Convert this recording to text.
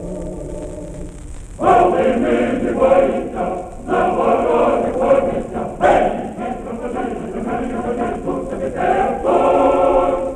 (no speech)